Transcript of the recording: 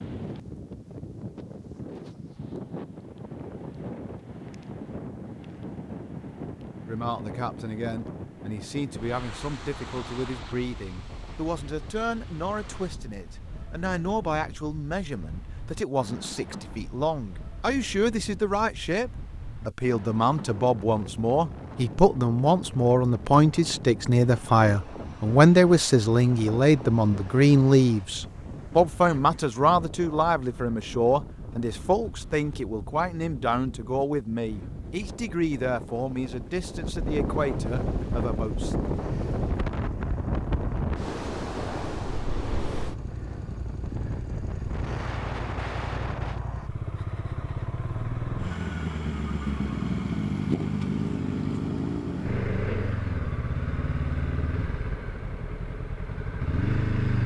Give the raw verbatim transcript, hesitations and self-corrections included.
Remarked the captain again, and he seemed to be having some difficulty with his breathing. There wasn't a turn nor a twist in it, and I know by actual measurement that it wasn't sixty feet long. Are you sure this is the right ship? Appealed the man to Bob once more. He put them once more on the pointed sticks near the fire, and when they were sizzling he laid them on the green leaves. Bob found matters rather too lively for him ashore, and his folks think it will quieten him down to go with me. Each degree therefore means a distance to the equator of about...